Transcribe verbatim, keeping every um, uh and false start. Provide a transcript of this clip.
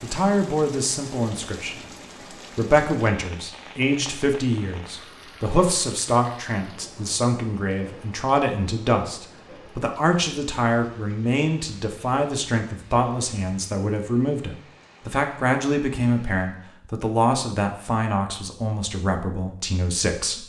The tire bore this simple inscription: Rebecca Winters, aged fifty years. The hoofs of stock tramped the sunken grave and trod it into dust, but the arch of the tire remained to defy the strength of thoughtless hands that would have removed it. The fact gradually became apparent that the loss of that fine ox was almost irreparable. nineteen oh six.